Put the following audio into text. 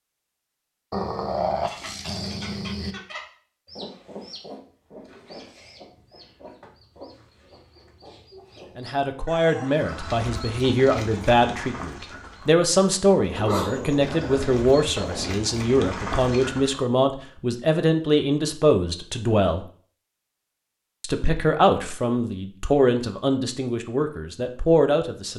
and had acquired merit by his behavior under bad treatment. There was some story, however, connected with her war services in Europe upon which Miss Grammont was evidently indisposed to dwell. To pick her out from the torrent of undistinguished workers that poured out of the